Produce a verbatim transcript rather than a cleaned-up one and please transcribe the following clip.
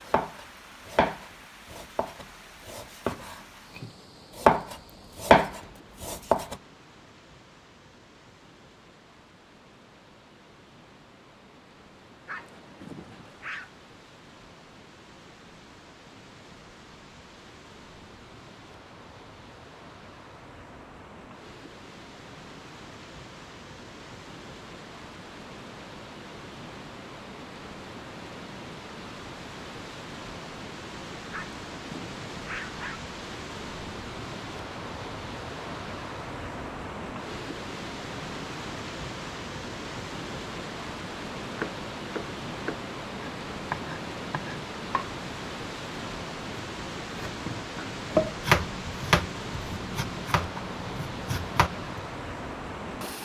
(no speech)